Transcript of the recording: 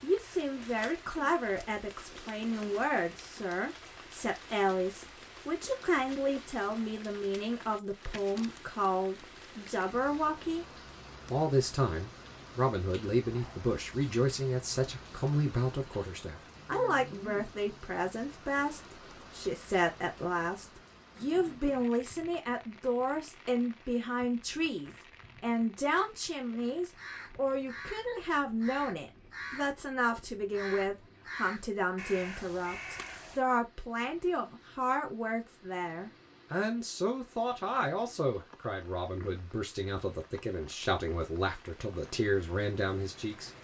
"You seem very clever at explaining words, sir," said Alice. "Would you kindly tell me the meaning of the poem called 'Jabberwocky'?" All this time Robin Hood lay beneath the bush, rejoicing at such a comely bout of quarterstaff. "I like birthday presents best," she said at last. "You've been listening at doors and behind trees and down chimneys, or you couldn't have known it." "That's enough to begin with," Humpty Dumpty interrupted. "There are plenty of hard works there." "And so thought I also," cried Robin Hood, bursting out of the thicket and shouting with laughter till the tears ran down his cheeks.